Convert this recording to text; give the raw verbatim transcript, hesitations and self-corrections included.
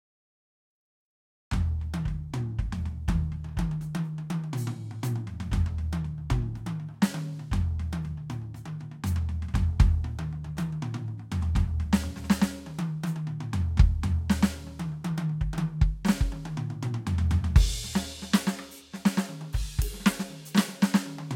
(no speech)